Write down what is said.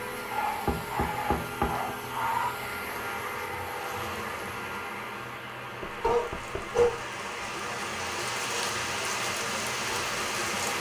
(no speech)